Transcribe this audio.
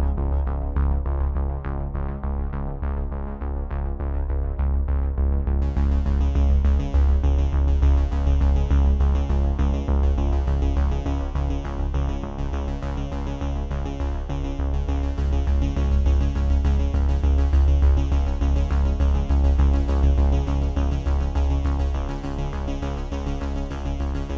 (no speech)